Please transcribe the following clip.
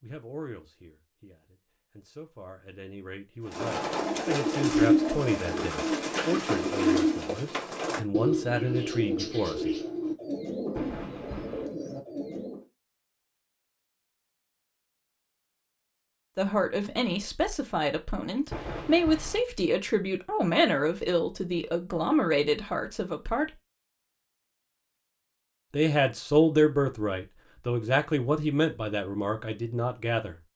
"We have orioles here," he added, and so far, at any rate, he was right. They had seen perhaps 20 that day, orchard orioles no less, and one sat in a tree before us even. The heart of any specified opponent may with safety attribute all manner of ill to the agglomerated hearts of a party. They had sold their birthright, though exactly what he meant by that remark I did not gather.